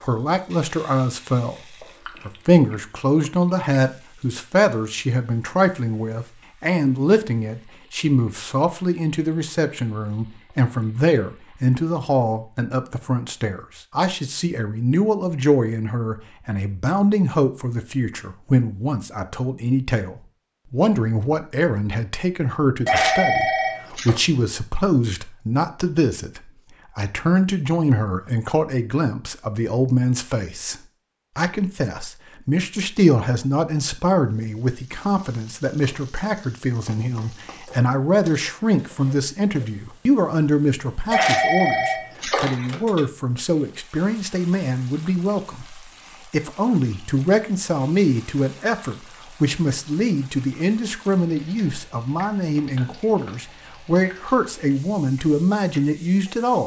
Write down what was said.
Her lackluster eyes fell. Her fingers closed on the hat whose feathers she had been trifling with, and, lifting it, she moved softly into the reception room, and from there into the hall and up the front stairs. I should see a renewal of joy in her and a bounding hope for the future when once I told any tale. Wondering what errand had taken her to the study, which she was supposed not to visit, I turned to join her and caught a glimpse of the old man's face. I confess, Mr. Steele has not inspired me with the confidence that Mr. Packard feels in him, and I rather shrink from this interview. You are under Mr. Packard's orders, but a word from so experienced a man would be welcome, if only to reconcile me to an effort which must lead to the indiscriminate use of my name in quarters where it hurts a woman to imagine it used at all.